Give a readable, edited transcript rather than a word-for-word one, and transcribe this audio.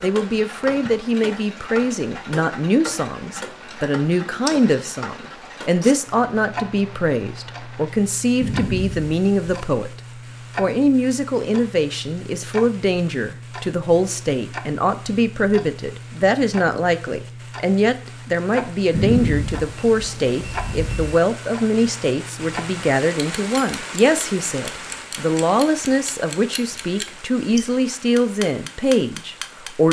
They will be afraid that he may be praising not new songs, but a new kind of song, and this ought not to be praised, or conceived to be the meaning of the poet. For any musical innovation is full of danger to the whole state, and ought to be prohibited. That is not likely, and yet there might be a danger to the poor state if the wealth of many states were to be gathered into one. Yes, he said, the lawlessness of which you speak too easily steals in, page, or